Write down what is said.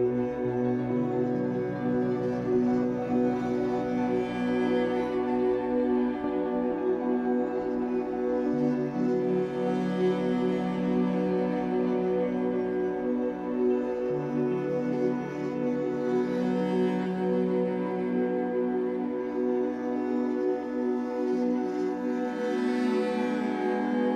(no speech)